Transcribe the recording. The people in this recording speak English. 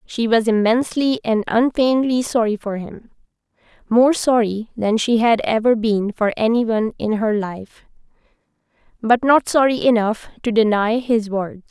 She was immensely and unfeignedly sorry for him, more sorry than she had ever been for anyone in her life, but not sorry enough to deny his words.